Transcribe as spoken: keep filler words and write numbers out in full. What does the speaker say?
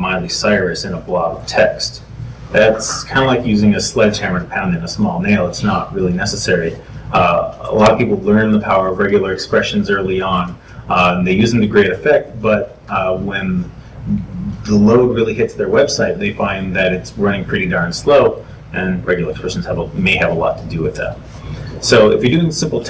Miley Cyrus in a blob of text. That's kind of like using a sledgehammer to pound in a small nail. It's not really necessary. Uh, a lot of people learn the power of regular expressions early on, uh, and they use them to great effect, but uh, when the load really hits their website, they find that it's running pretty darn slow, and regular expressions have a, may have a lot to do with that. So if you're doing simple text